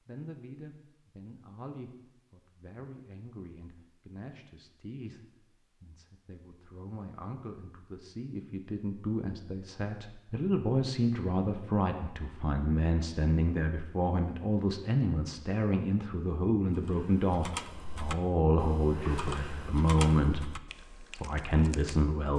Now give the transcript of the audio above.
Then Ali got very angry and gnashed his teeth and said they would throw my uncle into the sea if he didn't do as they said. The little boy seemed rather frightened to find the man standing there before him and all those animals staring in through the hole in the broken door. "I'll hold your breath a moment, for I can listen well